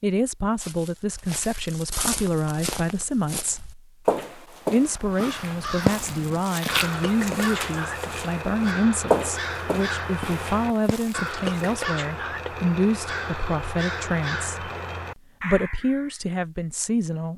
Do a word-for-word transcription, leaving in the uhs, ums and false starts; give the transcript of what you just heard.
It is possible that this conception was popularized by the Semites. Inspiration was perhaps derived from these deities by burning incense, which, if we follow evidence obtained elsewhere, induced the prophetic trance, but appears to have been seasonal